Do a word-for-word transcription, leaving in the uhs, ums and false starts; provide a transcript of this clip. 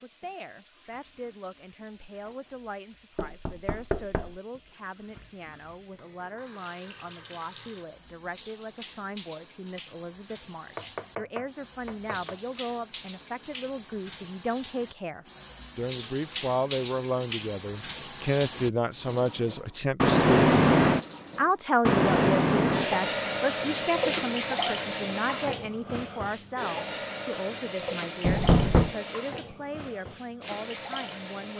But there, Beth did look and turned pale with delight and surprise, for there stood a little cabinet piano with a letter lying on the glossy lid, directed like a signboard to Miss Elizabeth March. Your airs are funny now, but you'll grow up an affected little goose if you don't take care. During the brief while they were alone together, Kenneth did not so much as attempt to speak. I'll tell you what we'll do, said Beth. Let's each get her something for Christmas and not get anything for ourselves. Too old for this, my dear, because it is a play we are playing all the time, and one